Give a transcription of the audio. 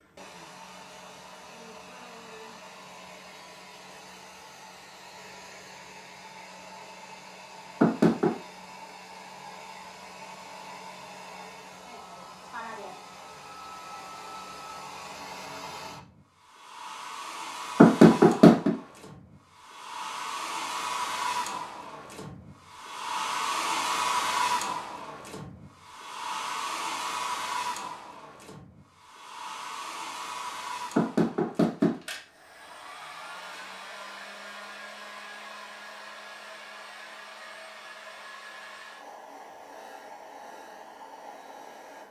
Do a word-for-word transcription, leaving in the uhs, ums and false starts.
(no speech)